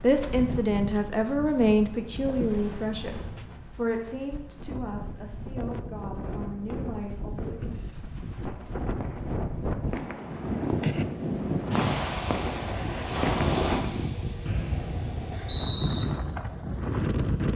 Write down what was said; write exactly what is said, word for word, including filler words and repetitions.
This incident has ever remained peculiarly precious, for it seemed to us a seal of God on a new life opening.